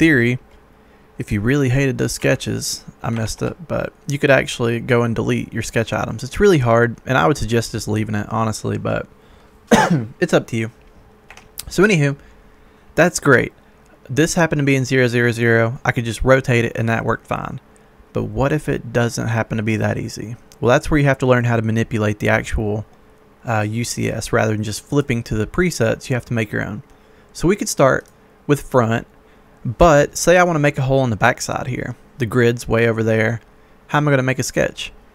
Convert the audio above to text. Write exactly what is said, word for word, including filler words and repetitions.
theory, if you really hated those sketches, I messed up, but you could actually go and delete your sketch items. It's really hard, and I would suggest just leaving it, honestly, but it's up to you. So anywho, that's great. This happened to be in zero zero zero. I could just rotate it and that worked fine. But what if it doesn't happen to be that easy? Well, that's where you have to learn how to manipulate the actual uh, U C S rather than just flipping to the presets. You have to make your own. So we could start with front, but say I want to make a hole on the back side here. The grid's way over there. How am I going to make a sketch?